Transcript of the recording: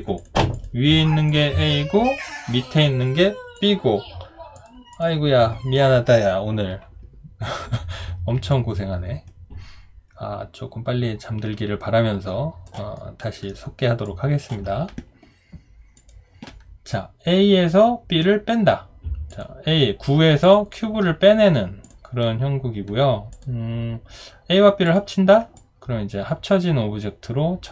위에 있는 게 A고 밑에 있는 게 B고. 아이고야 미안하다 야 오늘 엄청 고생하네. 조금 빨리 잠들기를 바라면서 다시 속개하도록 하겠습니다. 자, A에서 B를 뺀다. 자, A 9에서 큐브를 빼내는 그런 형국이고요. A와 B를 합친다? 그럼 이제 합쳐진 오브젝트로